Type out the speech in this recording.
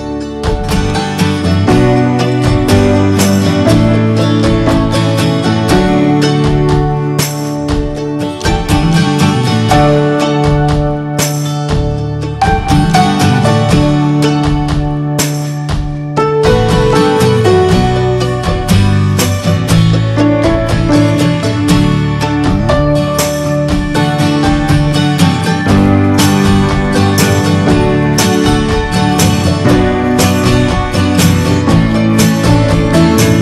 (no speech)